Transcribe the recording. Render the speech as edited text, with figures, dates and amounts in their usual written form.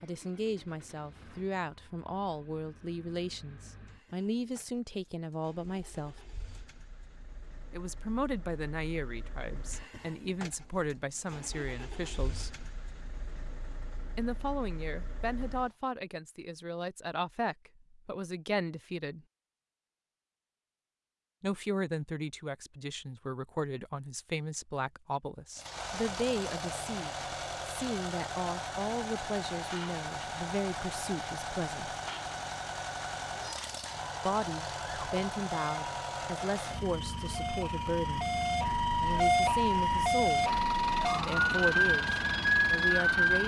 I disengage myself throughout from all worldly relations. My leave is soon taken of all but myself. It was promoted by the Nairi tribes, and even supported by some Assyrian officials. In the following year, Ben-Hadad fought against the Israelites at Aphek, but was again defeated. No fewer than 32 expeditions were recorded on his famous black obelisk. The Bay of the Sea, seeing that all the pleasures we know, the very pursuit is pleasant. Body, bent and bowed, has less force to support a burden, and it is the same with the soul, and therefore it is that we are to raise